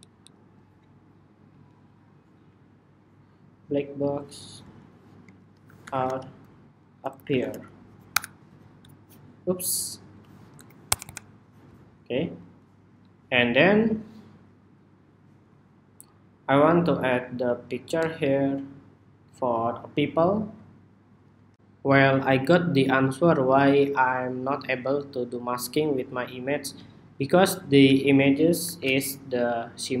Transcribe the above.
black box are appear. Oops. Okay, and then I want to add the picture here for people. Well, I got the answer why I'm not able to do masking with my image, because the images is the